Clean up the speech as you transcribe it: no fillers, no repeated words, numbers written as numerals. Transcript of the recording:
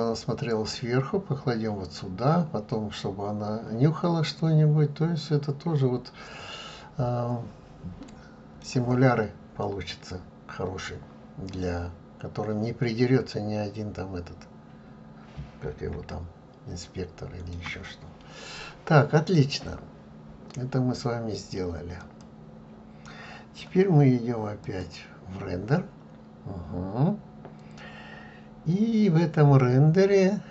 Она смотрела сверху, покладем вот сюда, потом, чтобы она нюхала что-нибудь. То есть это тоже вот симуляры получатся хорошие, для которым не придерется ни один там этот, как его там, инспектор или еще что. Так, отлично. Это мы с вами сделали. Теперь мы идем опять в рендер. Угу. И в этом рендере